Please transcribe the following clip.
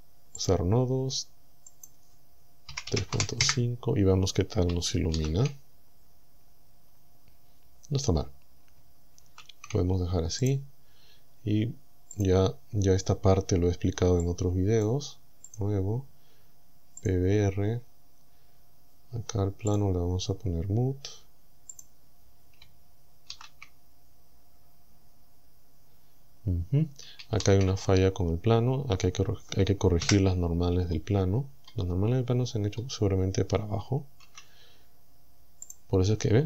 usar nodos 3.5 y vemos qué tal nos ilumina. No está mal. Podemos dejar así. Y ya esta parte lo he explicado en otros videos. Nuevo. PBR. Acá al plano le vamos a poner mute. Acá hay una falla con el plano. Aquí hay que corregir las normales del plano. Las normales del plano se han hecho seguramente para abajo. Por eso es que